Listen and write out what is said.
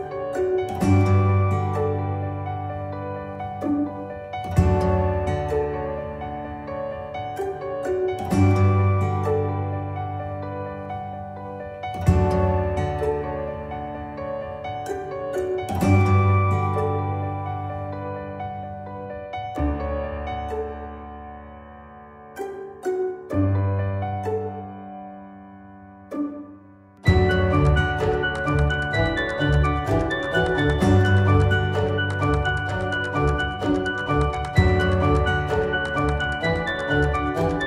(no speech)